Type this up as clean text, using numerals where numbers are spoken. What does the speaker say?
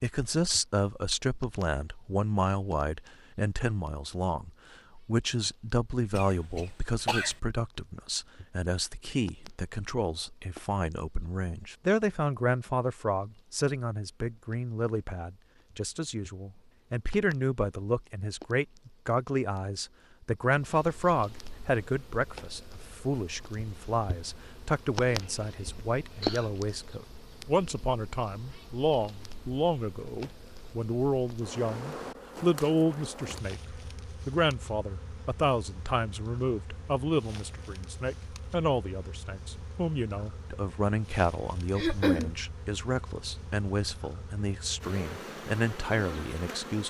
It consists of a strip of land 1 mile wide and 10 miles long, which is doubly valuable because of its productiveness and as the key that controls a fine open range. There they found Grandfather Frog sitting on his big green lily pad, just as usual, and Peter knew by the look in his great goggly eyes that Grandfather Frog had a good breakfast of foolish green flies tucked away inside his white and yellow waistcoat. Once upon a time, long, long ago, when the world was young, lived old Mr. Snake, the grandfather, 1,000 times removed, of little Mr. Green Snake, and all the other snakes, whom you know. Of running cattle on the open range is reckless and wasteful in the extreme and entirely inexcusable.